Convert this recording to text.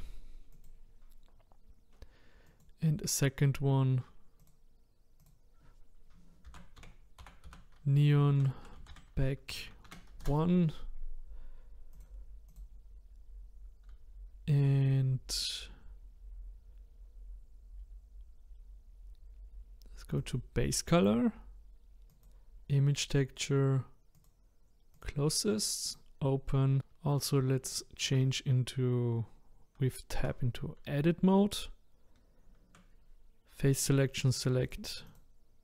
And a second one, neon back 1, and let's go to base color, image texture, closest, open. Also let's change into, with tab into edit mode, face selection, select